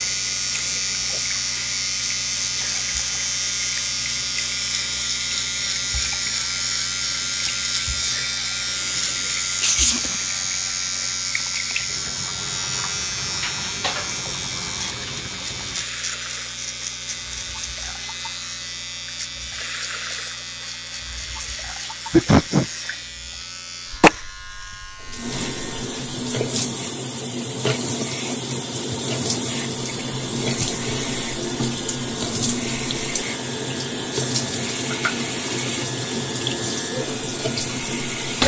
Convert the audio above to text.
(no speech)